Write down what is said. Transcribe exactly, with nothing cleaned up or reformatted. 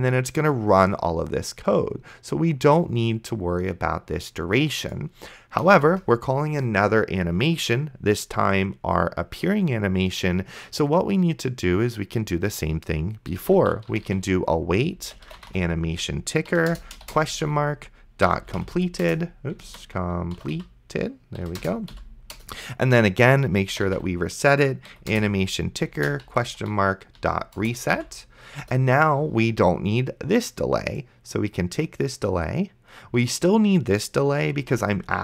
and then it's going to run all of this code. So we don't need to worry about this duration. However, we're calling another animation, this time our appearing animation. So what we need to do is we can do the same thing before. We can do await animation ticker question mark dot completed. Oops, completed. There we go. And then again, make sure that we reset it. Animation ticker question mark dot reset. And now we don't need this delay. So we can take this delay. We still need this delay because I'm